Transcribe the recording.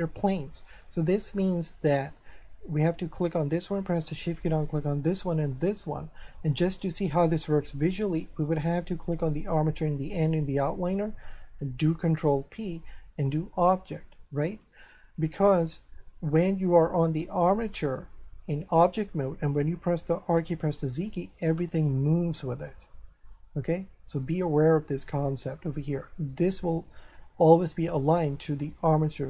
planes. So this means that we have to click on this one, press the shift key down, click on this one and this one. And just to see how this works visually, we would have to click on the armature in the end in the outliner, and do Control P and do object, right? Because when you are on the armature in object mode and when you press the R key, press the Z key, everything moves with it. Okay, so be aware of this concept over here. This will always be aligned to the armature